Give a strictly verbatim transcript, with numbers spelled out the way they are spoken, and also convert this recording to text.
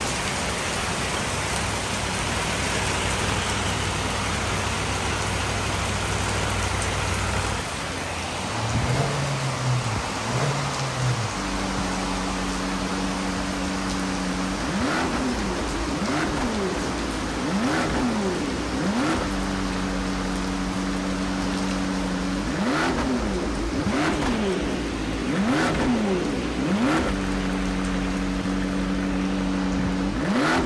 (no speech)